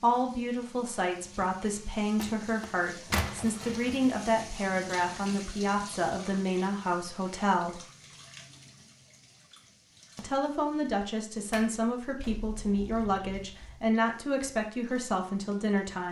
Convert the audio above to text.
All beautiful sights brought this pang to her heart since the reading of that paragraph on the piazza of the Mena House Hotel. Telephone the Duchess to send some of her people to meet your luggage and not to expect you herself until dinner time.